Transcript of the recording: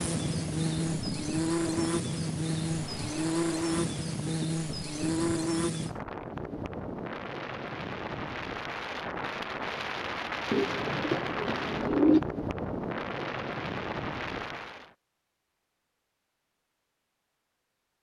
(no speech)